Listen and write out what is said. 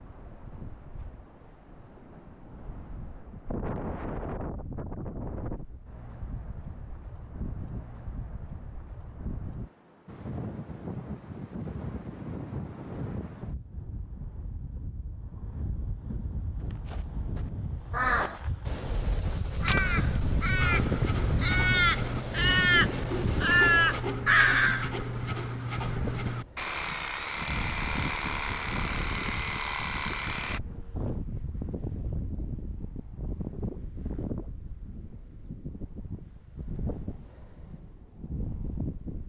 (no speech)